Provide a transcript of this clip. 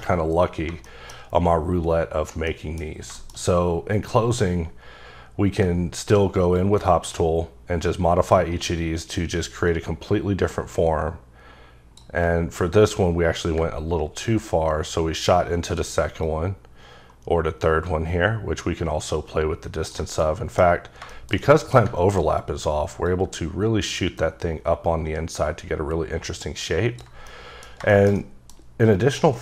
kind of lucky on my roulette of making these. So in closing, we can still go in with Hops Tool and just modify each of these to just create a completely different form. And for this one, we actually went a little too far, so we shot into the second one or the third one here, which we can also play with the distance of. In fact, because clamp overlap is off, we're able to really shoot that thing up on the inside to get a really interesting shape. And an additional